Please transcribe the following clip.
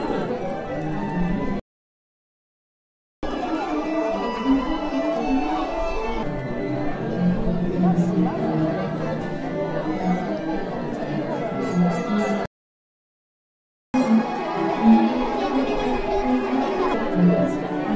(no speech)